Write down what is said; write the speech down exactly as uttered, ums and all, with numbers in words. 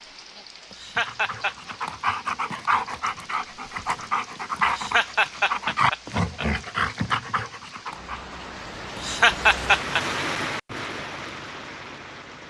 (no speech)